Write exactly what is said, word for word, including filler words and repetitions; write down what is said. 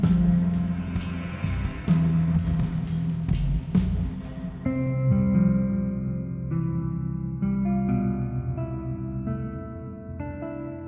(no speech)